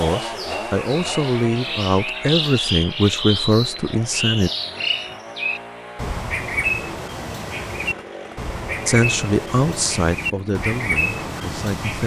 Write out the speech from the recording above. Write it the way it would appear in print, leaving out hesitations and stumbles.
I also leave out everything which refers to insanity. Essentially outside of the domain of psychotherapy.